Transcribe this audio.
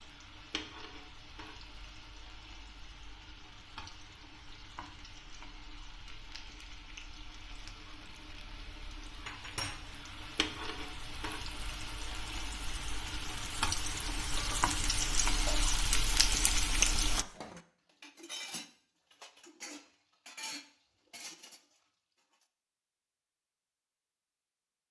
(no speech)